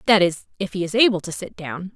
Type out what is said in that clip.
That is, if he is able to sit down.